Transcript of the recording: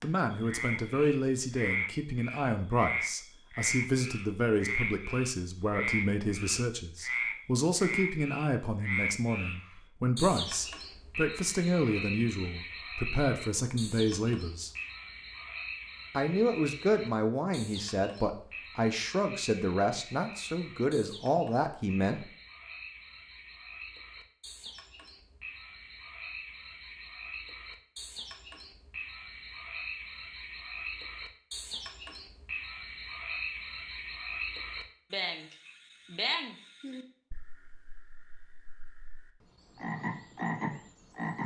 The man who had spent a very lazy day in keeping an eye on Bryce, as he visited the various public places whereat he made his researches, was also keeping an eye upon him next morning, when Bryce, breakfasting earlier than usual, prepared for a second day's labours. "I knew it was good, my wine," he said, "but I shrug," said the rest, "not so good as all that he meant." Bang! Bang!